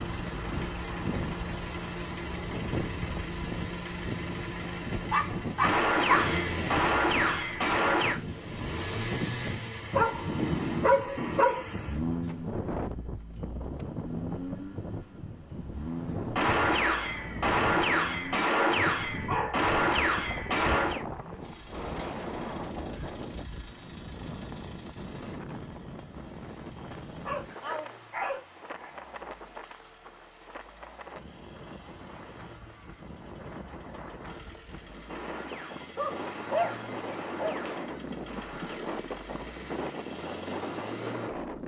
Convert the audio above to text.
(no speech)